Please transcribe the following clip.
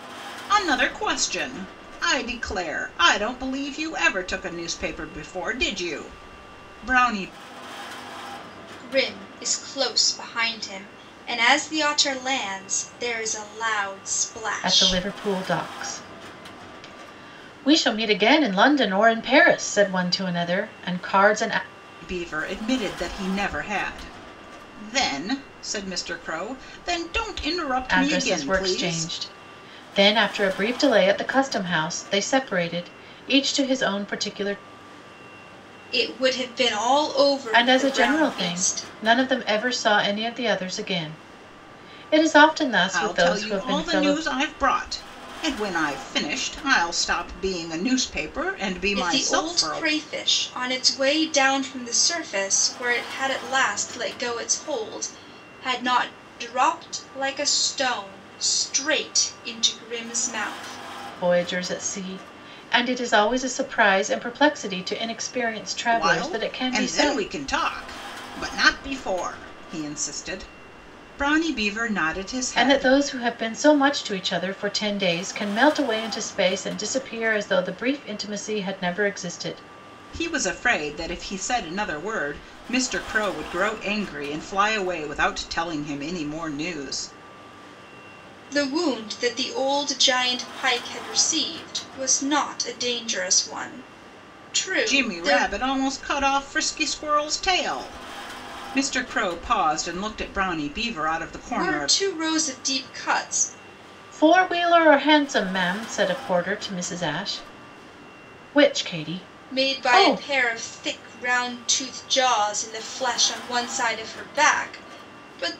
Another question. I declare, I don't believe you ever took a newspaper before, did you? Brownie. Grim is close behind him, and as the otter lands, there is a loud splash. At the Liverpool docks. We shall meet again in London or in Paris, said one to another, and cards and... Beaver admitted that he never had. Then, said Mr. Crow, then don't interrupt me again, please. Addresses were exchanged. Then, after a brief delay at the custom house, they separated, each to his own particular... It would have been all over. And as a general thing, none of them ever saw any of the others again. It is often thus with those who have been fellow... I'll tell you all the news I've brought, and when I've finished, I'll stop being a newspaper and be myself. The old crayfish, on its way down from the surface, where it had at last let go its hold, had not dropped like a stone straight into Grim's mouth. Voyagers at sea, and it is always a surprise and perplexity to inexperienced travelers that it can be so. And then we can talk, but not before, he insisted. Brownie Beaver nodded his head. And that those who have been so much to each other for 10 days can melt away into space and disappear as though the brief intimacy had never existed. He was afraid that if he said another word, Mr. Crow would grow angry and fly away without telling him any more news. The wound that the old giant pike had received was not a dangerous one. True, Jimmy Rabbit almost cut off Frisky Squirrel's tail. Mr. Crow paused and looked at Brownie Beaver out of the corner. There were 2 rows of deep cuts. 4-wheeler or hansom, ma'am, said a porter to Mrs. Ash. Which, Katy? Made by a pair of thick, round-toothed jaws in the flesh on one side of her back. But